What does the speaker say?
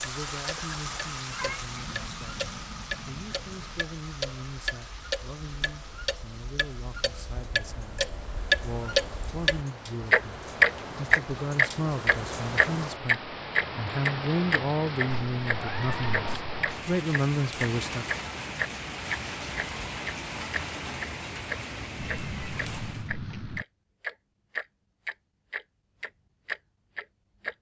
Verdade neste momento atualmente está. Estamos prevenidos Melissa, lovingly from a little rocking side by side, while flaunting her beautiful. Mr. Bogart smiled at us from behind his pipe, and kind of grinned all the evening and did nothing else. Great remembrance by Wistow.